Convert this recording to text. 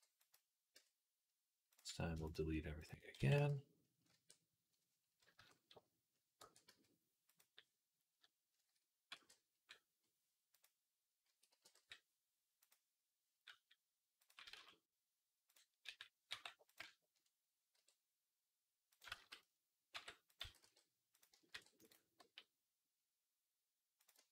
This time we'll delete everything again.